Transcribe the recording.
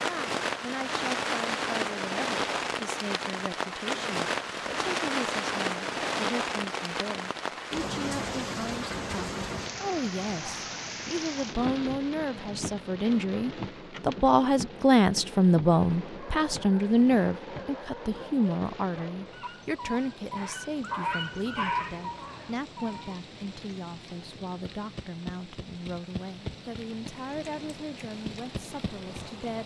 And I shall find harder than ever to save your reputation. But take a recess now, for here comes my daughter, reaching out behind the pocket. Oh yes, neither the bone nor nerve has suffered injury. The ball has glanced from the bone, passed under the nerve, and cut the humeral artery. Your tourniquet has saved you from bleeding to death. Nap went back into the office while the doctor mounted and rode away. Debbie, tired out with her journey, went supperless to bed